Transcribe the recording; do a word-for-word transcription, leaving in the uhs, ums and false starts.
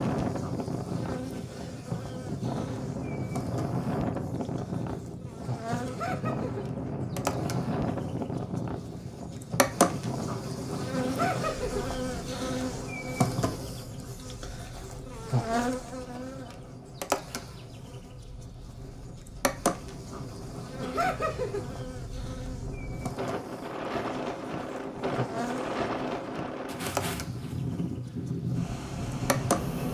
(no speech)